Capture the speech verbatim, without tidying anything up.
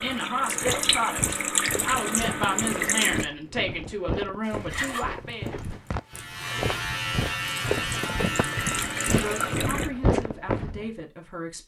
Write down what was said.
in the hospital cottage. I was met by Missus Harriman and taken to a little room with two white beds. She wrote a comprehensive affidavit of her experience.